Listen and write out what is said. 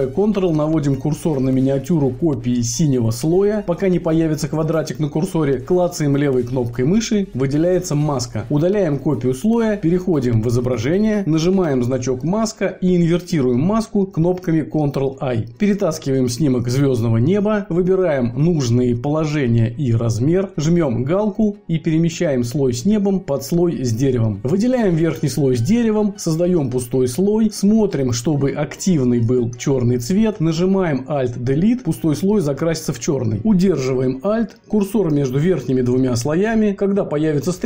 Ctrl, наводим курсор на миниатюру копии синего слоя. Пока не появится квадратик на курсоре, клацаем левой кнопкой мыши, выделяется маска. Удаляем копию слоя, переходим в изображение, нажимаем значок маска и инвертируем маску кнопками Ctrl-I. Перетаскиваем снимок звездного неба, выбираем нужные положения и размер, жмем галку и перемещаем слой с небом под слой с деревом. Выделяем верхний слой с деревом, создаем пустой слой, смотрим, чтобы активный был черный цвет, нажимаем Alt-Delete, пустой слой закрасится в черный. Удерживаем Alt, курсор между верхними двумя слоями, когда появится стрелка,